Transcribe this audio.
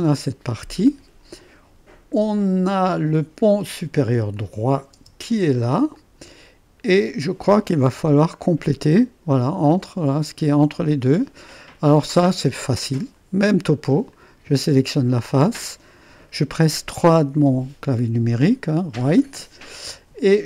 Dans cette partie, on a le pont supérieur droit qui est là, et je crois qu'il va falloir compléter, voilà, ce qui est entre les deux. Alors ça, c'est facile, même topo, je sélectionne la face, je presse 3 de mon clavier numérique, right, et